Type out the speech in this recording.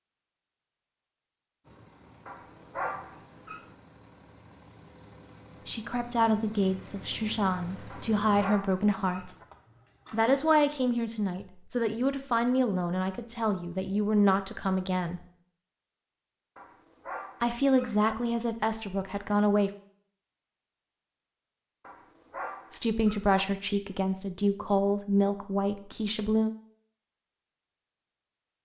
She crept out of the gates of Shushan to hide her broken heart. That is why I came here tonight, so that you would find me alone and I could tell you that you were not to come again. I feel exactly as if Esterbrook had gone away. Stooping to brush her cheek against a dew-cold, milk-white Keisha bloom.